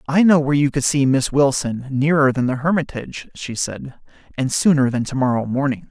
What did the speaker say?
"I know where you could see Miss Wilson, nearer than the Hermitage," she said, "and sooner than tomorrow morning."